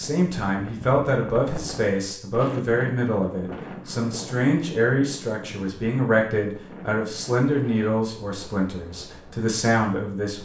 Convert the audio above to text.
At the same time he felt that above his face, above the very middle of it, some strange airy structure was being erected out of slender needles or splinters, to the sound of this